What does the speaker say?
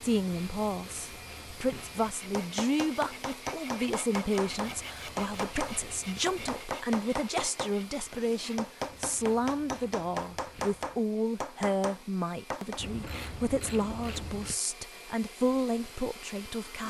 Seeing them pass, Prince Vasily drew back with obvious impatience, while the princess jumped up and, with a gesture of desperation, slammed the door with all her might. The tree, with its large bust and full-length portrait of Catherine